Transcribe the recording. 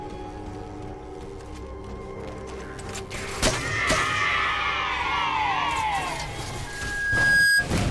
(no speech)